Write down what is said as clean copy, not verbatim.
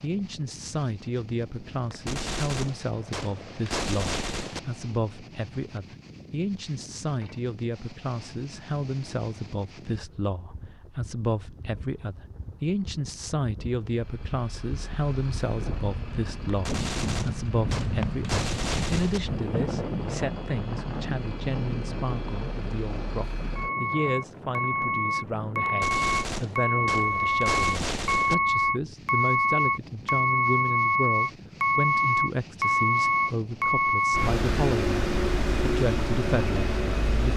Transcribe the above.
The ancient society of the upper classes held themselves above this law, as above every other. The ancient society of the upper classes held themselves above this law, as above every other. The ancient society of the upper classes held themselves above this law, as above every other. In addition to this, he set things which had the genuine sparkle of the old rock. The years finally produce around the head a venerable dishevelment. Duchesses, the most delicate and charming women in the world, went into ecstasies over couplets like the following, addressed to the Federal.